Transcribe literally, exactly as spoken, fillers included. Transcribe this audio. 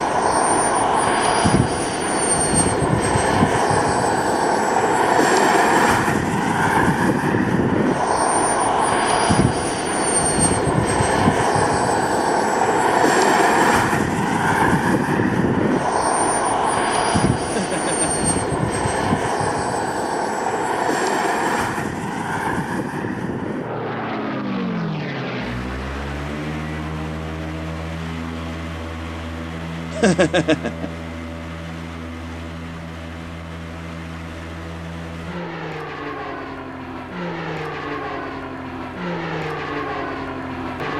(no speech)